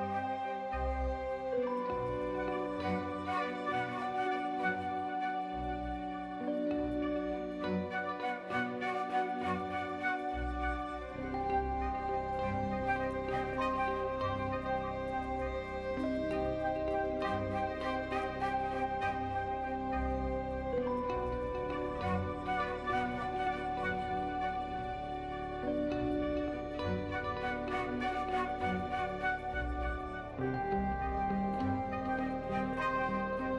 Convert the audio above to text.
(no speech)